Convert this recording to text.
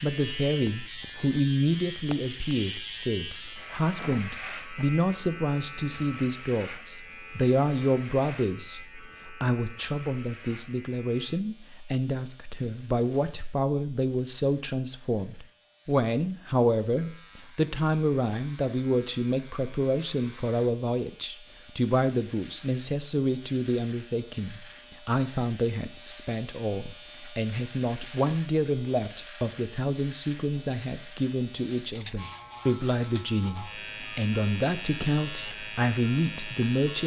But the fairy, who immediately appeared, said, "Husband, be not surprised to see these dogs. They are your brothers." I was troubled at this declaration, and asked her by what power they were so transformed. When, however, the time arrived that we were to make preparation for our voyage, to buy the goods necessary to the undertaking, I found they had spent all, and had not 1 dirham left of the 1,000 sequins I had given to each of them, replied the genie, and on that account I remit the merchant